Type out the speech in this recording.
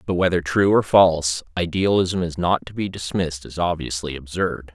But whether true or false, idealism is not to be dismissed as obviously absurd.